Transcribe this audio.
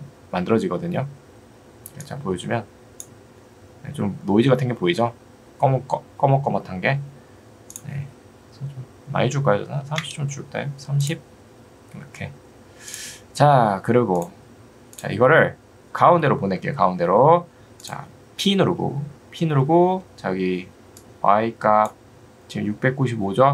만들어지거든요. 자, 보여주면 좀 노이즈 같은 게 보이죠? 꺼뭇꺼뭇한 게. 네. 좀 많이 줄까요? 30 좀 줄까요? 30? 이렇게. 자, 그리고 자, 이거를 가운데로 보낼게요. 가운데로. 자, P 누르고 자, 여기 Y 값 지금 695죠?